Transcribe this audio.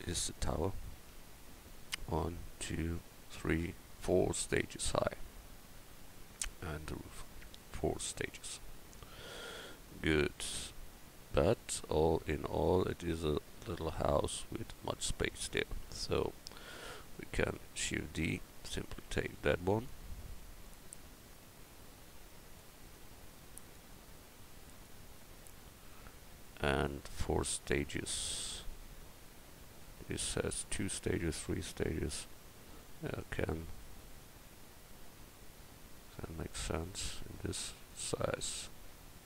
is the tower. 1, 2, 3, 4 stages high. And the roof. 4 stages. Good. But all in all, it is a little house with much space there. So we can Shift D, simply take that one. And 4 stages. This says 2 stages, 3 stages. Can make sense in this size.